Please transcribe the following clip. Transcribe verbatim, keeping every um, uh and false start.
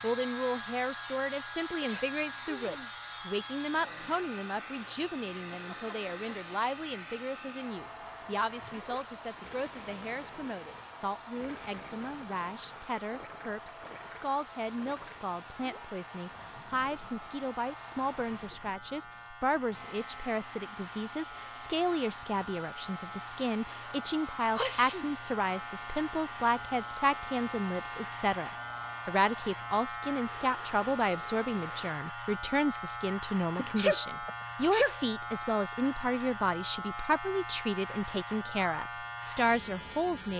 Golden Rule Hair Restorative simply invigorates the roots, waking them up, toning them up, rejuvenating them until they are rendered lively and vigorous as in youth. The obvious result is that the growth of the hair is promoted. Salt wound, eczema, rash, tetter, herpes, scald head, milk scald, plant poisoning, hives, mosquito bites, small burns or scratches, barber's itch, parasitic diseases, scaly or scabby eruptions of the skin, itching piles, acne, psoriasis, pimples, blackheads, cracked hands and lips, et cetera. Eradicates all skin and scalp trouble by absorbing the germ, returns the skin to normal condition. Your feet, as well as any part of your body, should be properly treated and taken care of. Stars are holes made